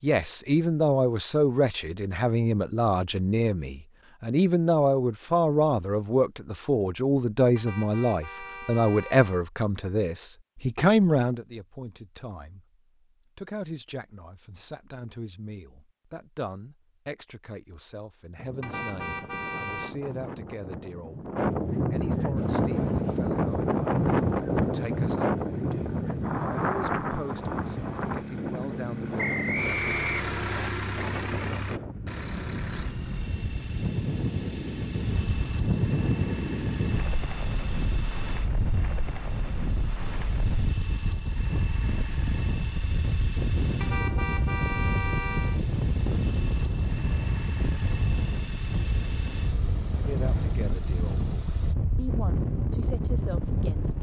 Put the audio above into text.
Yes, even though I was so wretched in having him at large and near me, and even though I would far rather have worked at the forge all the days of my life than I would ever have come to this, he came round at the appointed time, took out his jackknife and sat down to his meal. That done, extricate yourself in heaven's name, and we'll see it out together, dear old boy. Any foreign steamer we found going home would take us under, you do. I've always proposed to myself getting well down the wilderness. Get out together, dear old boy. E1 to set yourself against